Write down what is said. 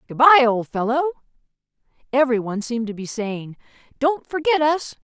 Goodbye, old fellow. Everyone seemed to be saying, "Don't forget us.